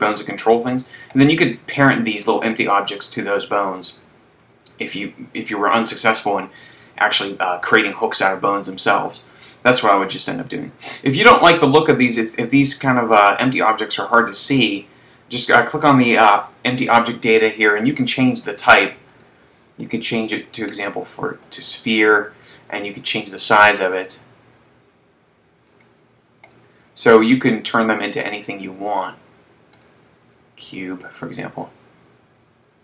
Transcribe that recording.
bones that control things. And then you could parent these little empty objects to those bones if you were unsuccessful in actually creating hooks out of bones themselves. That's what I would just end up doing. If you don't like the look of these, if these kind of empty objects are hard to see, just click on the empty object data here, and you can change the type. You could change it, to example, to sphere, and you could change the size of it. So you can turn them into anything you want. Cube, for example.